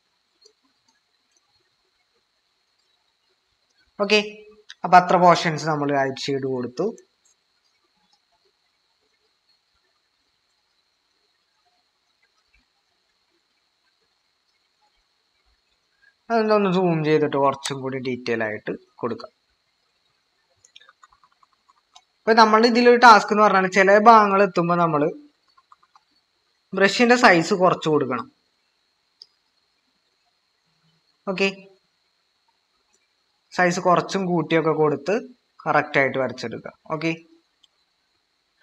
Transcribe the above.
Okay, അപ്പൊ അത്ര portions നമ്മൾ ലൈറ്റ് ഷെയ്ഡ് കൊടുത്തു. അതൊന്ന് സൂം ചെയ്തിട്ട് കുറച്ചും കൂടി ഡീറ്റെയിൽ ആയിട്ട് കൊടുക്കാം. അപ്പൊ നമ്മൾ ഇതിലൊരു ടാസ്ക് എന്ന് പറഞ്ഞാൽ ചില ഭാഗങ്ങൾ എത്തുമ്പോൾ നമ്മൾ ബ്രഷിന്റെ സൈസ് കുറച്ച് കൊടുക്കണം. ഓക്കെ, സൈസ് കുറച്ചും കൂട്ടിയൊക്കെ കൊടുത്ത് കറക്റ്റ് ആയിട്ട് വരച്ചെടുക്കുക. ഓക്കെ,